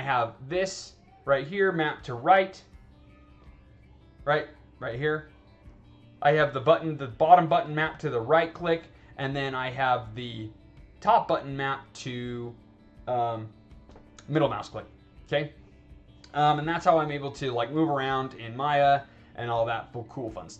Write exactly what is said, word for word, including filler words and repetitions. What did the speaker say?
I have this right here mapped to right, right, right here. I have the button, the bottom button mapped to the right click, and then I have the top button mapped to um, middle mouse click, okay? Um, and that's how I'm able to like move around in Maya and all that cool fun stuff.